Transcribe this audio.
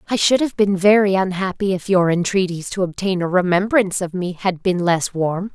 I should have been very unhappy if your entreaties to obtain a remembrance of me had been less warm.